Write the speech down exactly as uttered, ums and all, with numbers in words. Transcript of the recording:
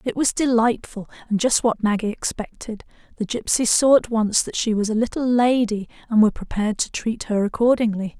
It was delightful, and just what Maggie expected. The gypsies saw at once that she was a little lady and were prepared to treat her accordingly.